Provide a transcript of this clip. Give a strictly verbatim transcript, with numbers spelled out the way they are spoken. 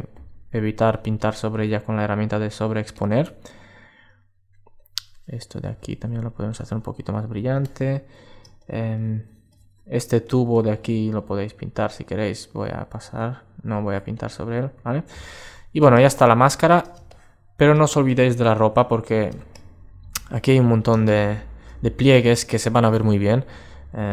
evitar pintar sobre ella con la herramienta de sobreexponer. Esto de aquí también lo podemos hacer un poquito más brillante. Este tubo de aquí lo podéis pintar si queréis. Voy a pasar, no voy a pintar sobre él, ¿vale? Y bueno, ya está la máscara. Pero no os olvidéis de la ropa porque aquí hay un montón de, de pliegues que se van a ver muy bien.